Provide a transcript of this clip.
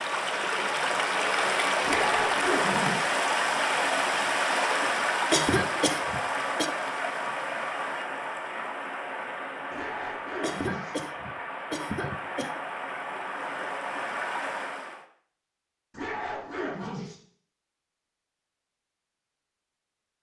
(no speech)